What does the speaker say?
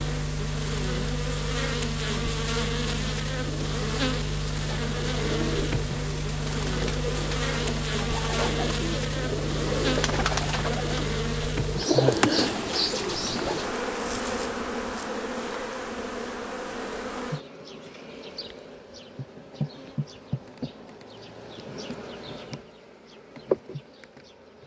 (no speech)